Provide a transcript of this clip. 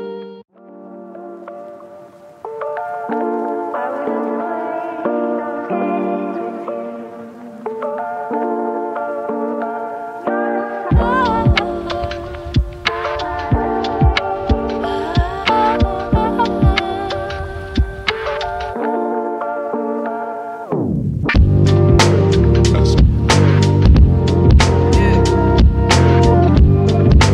(no speech)